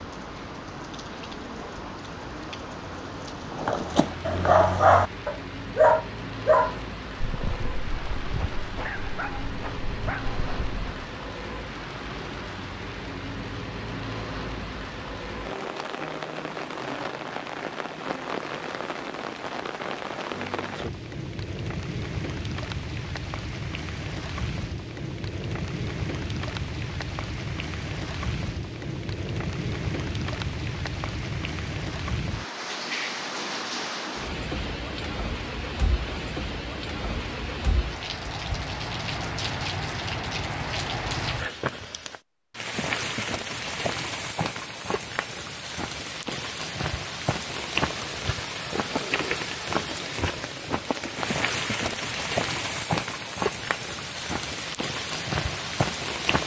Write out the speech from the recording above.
(no speech)